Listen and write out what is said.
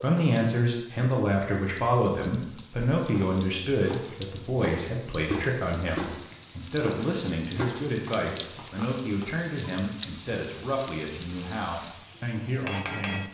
From the answers and the laughter which followed them, Pinocchio understood that the boys had played a trick on him. Instead of listening to his good advice, Pinocchio turned to him and said as roughly as he knew how: "I'm here, old man.